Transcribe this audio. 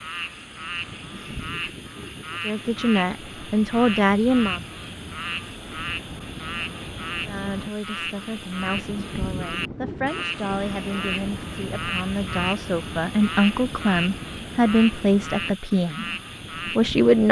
directed Jeanette and told Daddy and Mom until we discovered the mouse's doorway. The French dolly had been given a seat upon the doll sofa, and Uncle Clem had been placed at the piano, where she would